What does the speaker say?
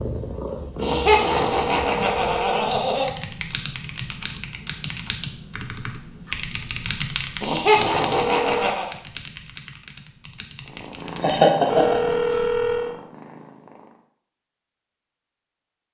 (no speech)